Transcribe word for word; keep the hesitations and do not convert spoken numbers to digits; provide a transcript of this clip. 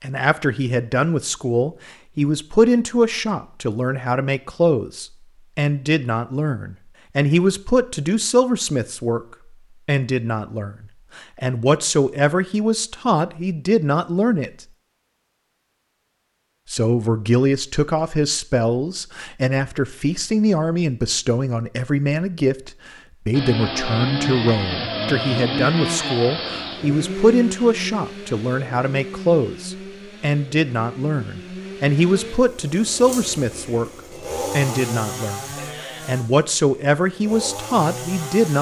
And after he had done with school, he was put into a shop to learn how to make clothes, and did not learn. And he was put to do silversmith's work, and did not learn. And whatsoever he was taught, he did not learn it. So Virgilius took off his spells, and after feasting the army and bestowing on every man a gift, bade them return to Rome. After he had done with school, he was put into a shop to learn how to make clothes, and did not learn. And he was put to do silversmith's work, and did not learn. And whatsoever he was taught, he did not